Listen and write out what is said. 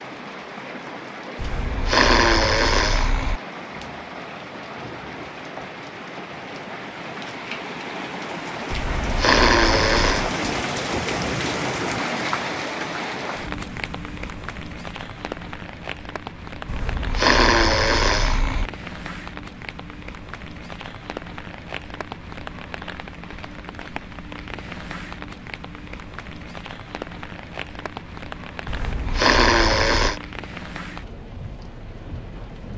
(no speech)